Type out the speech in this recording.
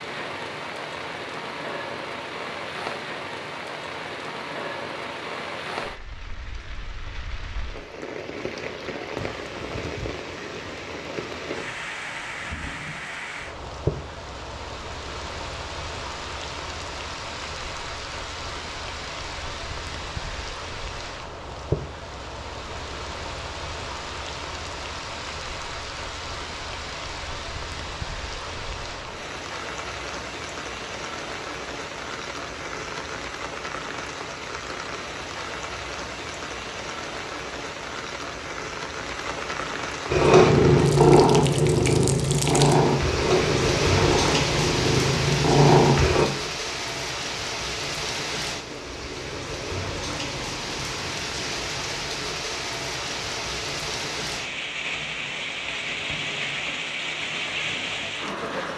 (no speech)